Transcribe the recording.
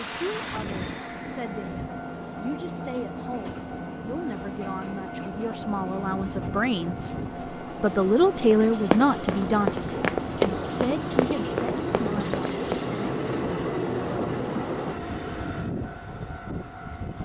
The 2 others said to him, "You just stay at home. You'll never get on much with your small allowance of brains." But the little tailor was not to be daunted, and he said he had set his mind on it.